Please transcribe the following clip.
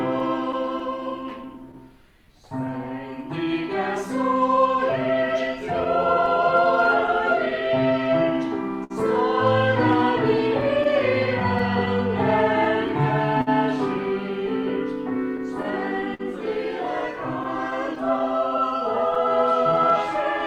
(no speech)